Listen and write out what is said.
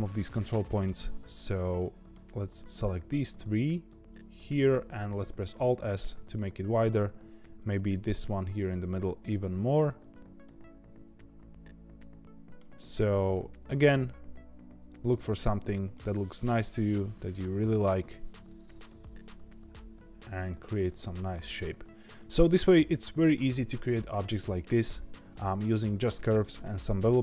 of these control points. So let's select these 3 here and let's press Alt S to make it wider. Maybe this one here in the middle even more. So again, look for something that looks nice to you, that you really like, and create some nice shape. So this way it's very easy to create objects like this using just curves and some bevel